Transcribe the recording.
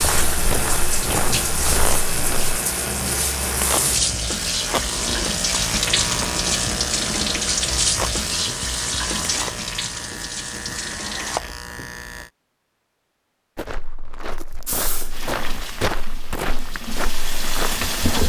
(no speech)